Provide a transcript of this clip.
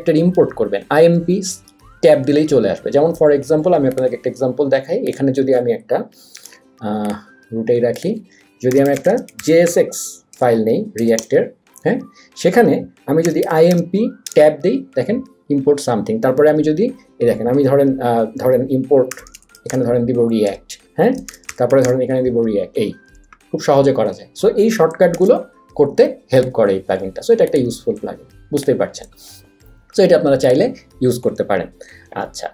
একটা ইম্পোর্ট করবেন IMP tab দিলেই চলে আসবে। যেমন ফর এক্সাম্পল আমি আপনাদেরকে একটা এক্সাম্পল দেখাই। এখানে যদি আমি একটা রুটেই রাখি, যদি আমি একটা JSX ফাইল নেই রিঅ্যাক্টের, হ্যাঁ, সেখানে আমি যদি আইএমপি ট্যাব দিই, দেখেন ইম্পোর্ট সামথিং, তারপরে আমি যদি এই দেখেন আমি ধরেন ইম্পোর্ট, এখানে ধরেন দিব রিঅ্যাক্ট, হ্যাঁ, তারপরে ধরেন এখানে দিব রিঅ্যাক্ট, এই খুব সহজে করা যায়। সো এই শর্টকাটগুলো করতে হেল্প করে এই প্লাগিনটা। সো এটা একটা ইউজফুল প্লাগিন, বুঝতেই পারছেন। সো এটা আপনারা চাইলে ইউজ করতে পারেন। আচ্ছা,